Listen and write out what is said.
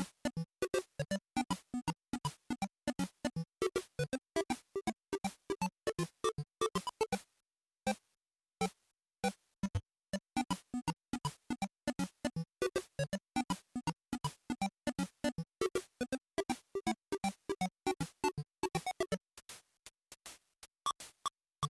(no speech)